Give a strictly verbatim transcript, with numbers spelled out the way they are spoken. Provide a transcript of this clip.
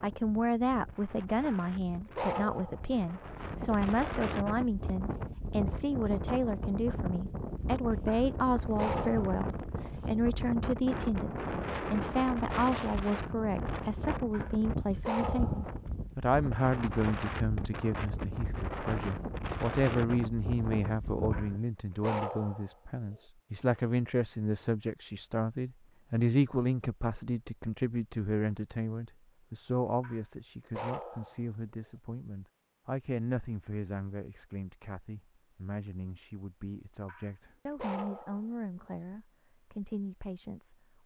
I can wear that with a gun in my hand, but not with a pen. So I must go to Lymington and see what a tailor can do for me." Edward bade Oswald farewell and returned to the attendants, and found that Oswald was correct, as supper was being placed on the table. "But I'm hardly going to come to give Mister Heathcliff pleasure. Whatever reason he may have for ordering Linton to undergo this penance, his lack of interest in the subject she started, and his equal incapacity to contribute to her entertainment, was so obvious that she could not conceal her disappointment." "I care nothing for his anger," exclaimed Cathy, imagining she would be its object. "Show him his own room, Clara," continued Patience,